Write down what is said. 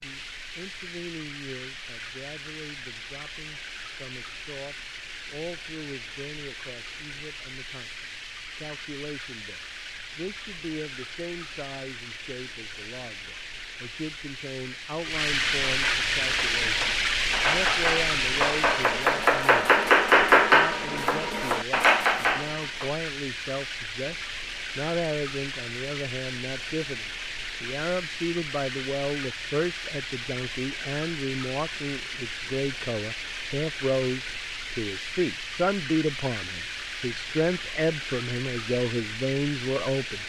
The intervening years had gradually been dropping from its source all through his journey across Egypt and the continent. Calculation book. This should be of the same size and shape as the logbook. It should contain outline forms for calculation. Halfway on the way to the left is now quietly self-possessed, not arrogant, on the other hand, not diffident. The Arab seated by the well looked first at the donkey and, remarking its gray color, half rose to his feet. Sun beat upon him. His strength ebbed from him as though his veins were open.